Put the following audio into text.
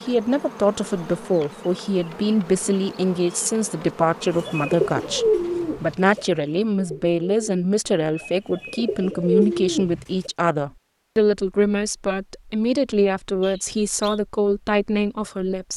He had never thought of it before, for he had been busily engaged since the departure of Mother Gutch. But naturally, Miss Baylis and Mr. Elphick would keep in communication with each other. The little grimaced, but immediately afterwards he saw the cold tightening of her lips.